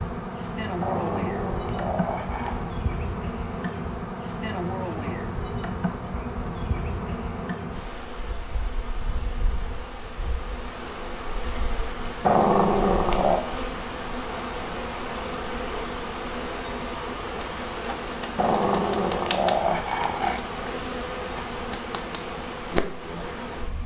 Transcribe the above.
Just in a whirlwind. Just in a whirlwind.